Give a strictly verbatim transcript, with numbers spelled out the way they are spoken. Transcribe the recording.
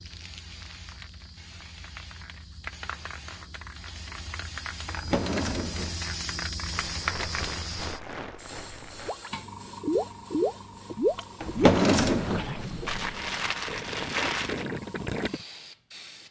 (no speech)